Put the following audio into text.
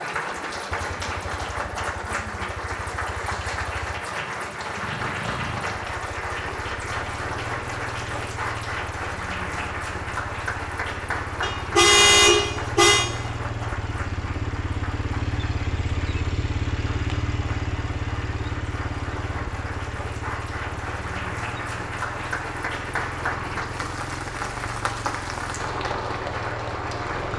(no speech)